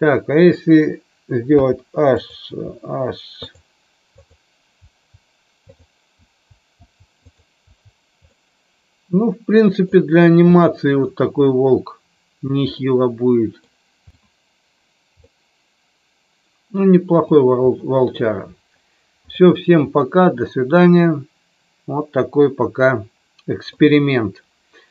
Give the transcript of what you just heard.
Так, а если сделать H ну, в принципе, для анимации вот такой волк нехило будет. Ну, неплохой волчара. Все, всем пока, до свидания. Вот такой пока эксперимент.